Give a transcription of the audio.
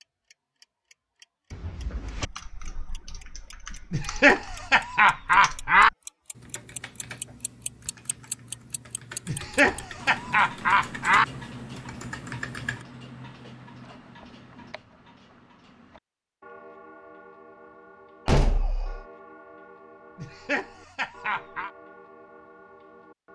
(no speech)